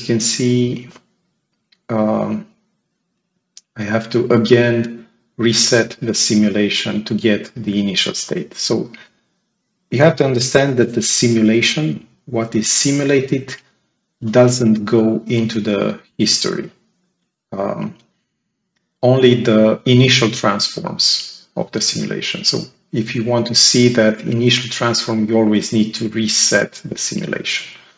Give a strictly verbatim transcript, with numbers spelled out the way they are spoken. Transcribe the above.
you can see um, I have to again reset the simulation to get the initial state. So you have to understand that the simulation, what is simulated, doesn't go into the history. Um, only the initial transforms of the simulation. So if you want to see that initial transform, you always need to reset the simulation.